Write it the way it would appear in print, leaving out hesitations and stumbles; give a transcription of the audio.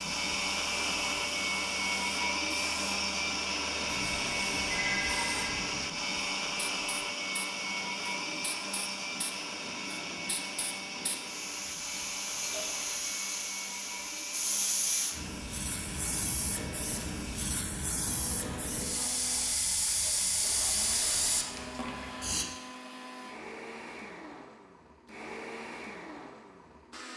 (no speech)